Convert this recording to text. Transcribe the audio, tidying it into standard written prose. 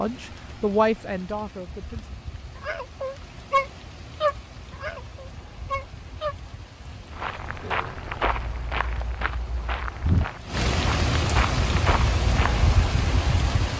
the wife and daughter of the prince.